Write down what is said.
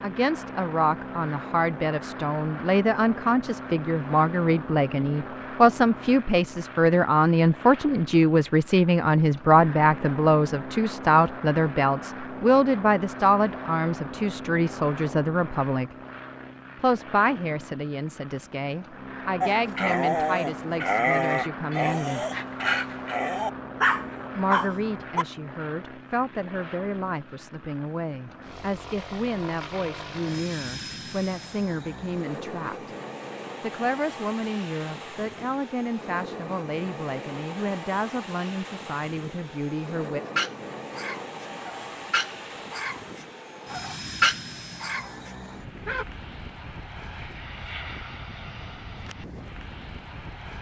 Against a rock on a hard bed of stone lay the unconscious figure of Marguerite Blakeney, while some few paces further on the unfortunate Jew was receiving on his broad back the blows of 2 stout leather belts, wielded by the stolid arms of 2 sturdy soldiers of the Republic. "Close by here, citoyen," said Desgas. "I gagged him and tied his legs together as you commanded." Marguerite, as she heard, felt that her very life was slipping away, as if when that voice drew nearer, when that singer became entrapped. The cleverest woman in Europe, the elegant and fashionable Lady Blakeney, who had dazzled London society with her beauty, her wit,